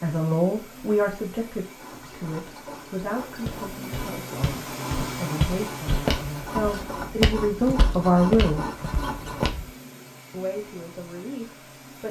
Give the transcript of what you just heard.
As a law, we are subjected to it without consulting ourselves. As a weight on ourselves, it is a result of our will. The way to it of relief